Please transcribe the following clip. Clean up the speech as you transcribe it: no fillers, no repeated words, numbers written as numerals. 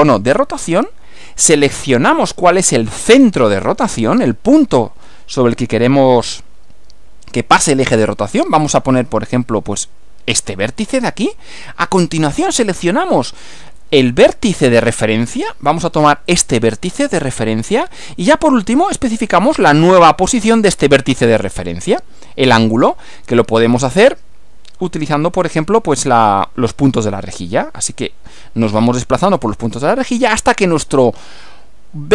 o no de rotación, seleccionamos cuál es el centro de rotación, el punto sobre el que queremos que pase el eje de rotación. Vamos a poner, por ejemplo, pues este vértice de aquí. A continuación seleccionamos el vértice de referencia, vamos a tomar este vértice de referencia, y ya por último especificamos la nueva posición de este vértice de referencia, el ángulo, que lo podemos hacer utilizando, por ejemplo, pues los puntos de la rejilla. Así que nos vamos desplazando por los puntos de la rejilla hasta que nuestro